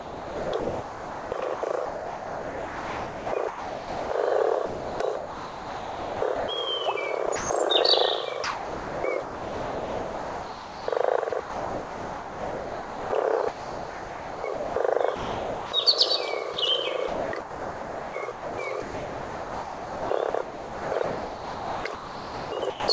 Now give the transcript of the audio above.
(no speech)